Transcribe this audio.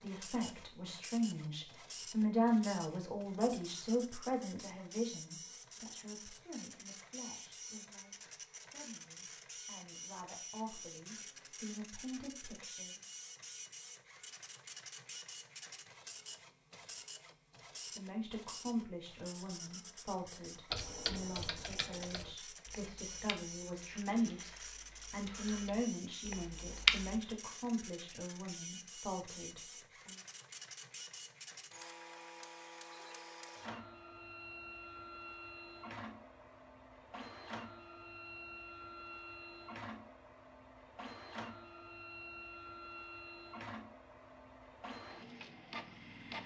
The effect was strange, for Madame Mère was already so present to her vision that her appearance in the flesh was like suddenly, and rather awfully, being a painted picture. The most accomplished of women faltered and lost her courage. This discovery was tremendous, and from the moment she made it, the most accomplished of women faltered.